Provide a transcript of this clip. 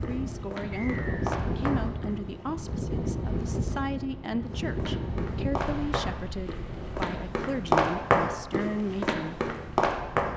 3 score young girls came out under the auspices of the society and the church, carefully shepherded by a clergyman and a stern matron.